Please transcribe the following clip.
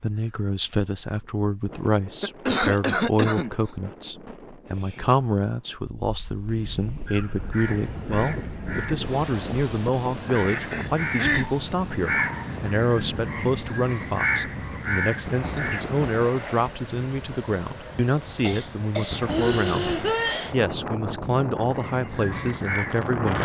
The Negroes fed us afterward with rice, prepared with oil of coconuts, and my comrades, who had lost their reason, ate of it greedily. Well, if this water is near the Mohawk village, why did these people stop here? An arrow sped close to Running Fox. In the next instant, his own arrow dropped his enemy to the ground. Do not see it, then we must circle around. Yes, we must climb to all the high places and look every way.